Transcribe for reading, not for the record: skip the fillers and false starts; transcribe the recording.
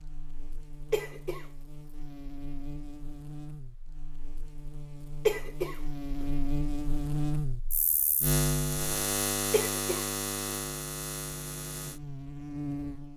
(no speech)